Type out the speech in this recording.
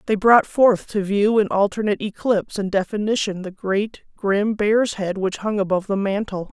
They brought forth to view in alternate eclipse and definition the great, grim bear's head which hung above the mantel.